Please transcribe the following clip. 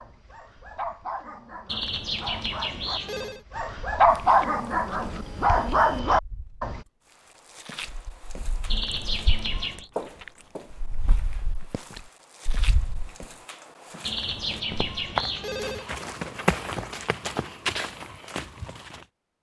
(no speech)